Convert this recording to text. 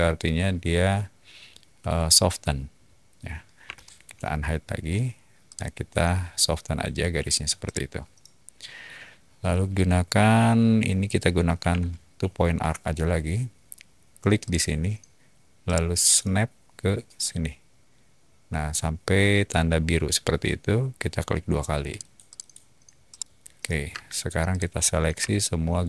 maka artinya dia soften. Ya. Kita unhide lagi. Nah, kita soften aja garisnya seperti itu. Lalu gunakan, ini kita gunakan 2 point arc aja lagi. Klik di sini, lalu snap ke sini. Nah, sampai tanda biru seperti itu, kita klik 2 kali. Oke, sekarang kita seleksi semua